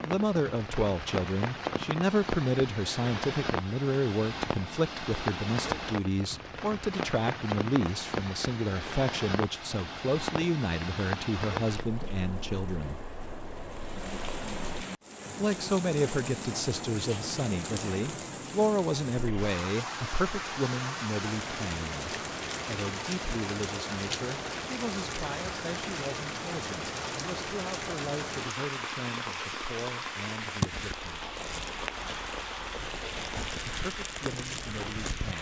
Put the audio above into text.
The mother of 12 children, she never permitted her scientific and literary work to conflict with her domestic duties or to detract in the least from the singular affection which so closely united her to her husband and children. Like so many of her gifted sisters of sunny Italy, Flora was in every way a perfect woman nobly planned. Of a deeply religious nature, she was as pious as she was intelligent, and was throughout her life the devoted friend of the poor and the afflicted. A perfect woman nobly planned.